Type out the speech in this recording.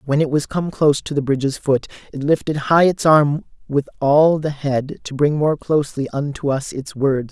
When it was come close to the bridge's foot, it lifted high its arm with all the head to bring more closely unto us its words.